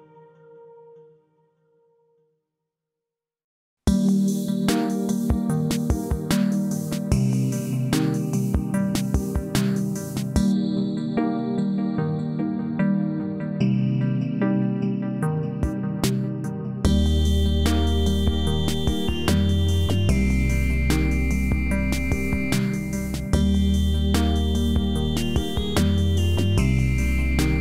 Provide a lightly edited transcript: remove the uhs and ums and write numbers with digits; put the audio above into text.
(no speech)